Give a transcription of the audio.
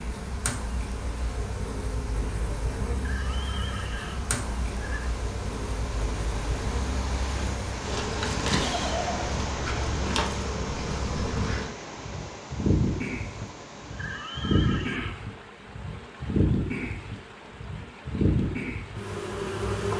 (no speech)